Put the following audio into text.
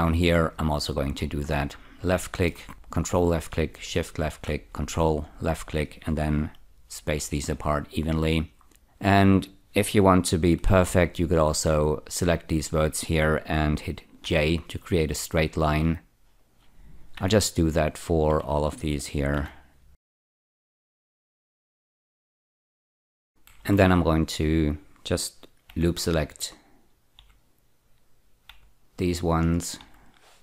Down here, I'm also going to do that. Left click, control left click, shift left click, control left click, and then space these apart evenly. And if you want to be perfect, you could also select these words here and hit J to create a straight line. I'll just do that for all of these here. And then I'm going to just loop select these ones